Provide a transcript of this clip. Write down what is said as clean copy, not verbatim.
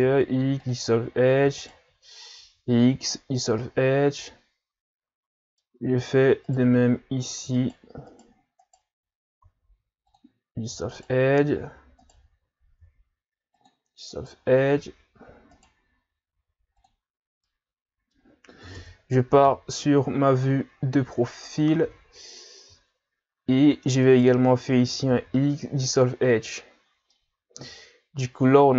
here x of h, x of h. Je fais de même ici, x of h, Je pars sur ma vue de profil et je vais également faire ici un x of h. Du coup là on